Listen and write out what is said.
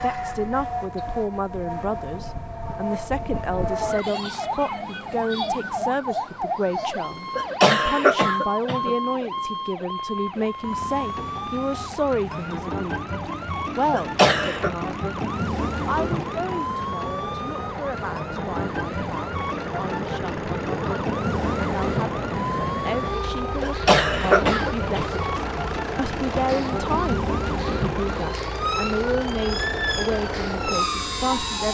vexed enough with her poor mother and brothers, and the second eldest said on the spot he'd go and take service with the Grey Churl, and punish him by all the annoyance he'd give him till he'd make him say he was sorry for his deed. "Well," said the Marquis, "I was going to morrow to look for a man to buy my cow, I'm sure of a goodness, and I'll have it of every sheep in the flock while you'd be blessing yourself. Must be there in time," said the Gruagach, and they all made away from the place as fast as ever